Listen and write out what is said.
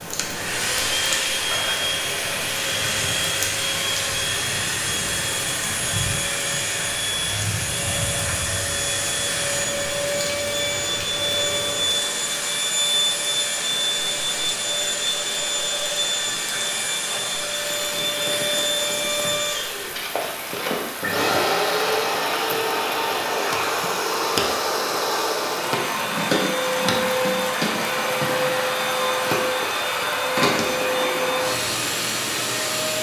(no speech)